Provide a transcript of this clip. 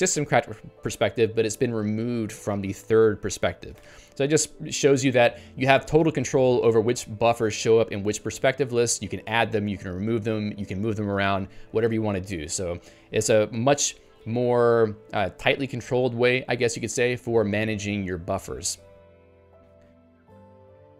systemcraft perspective, but it's been removed from the third perspective. So it just shows you that you have total control over which buffers show up in which perspective list. You can add them, you can remove them, you can move them around, whatever you want to do. So it's a much more tightly controlled way, I guess you could say, for managing your buffers.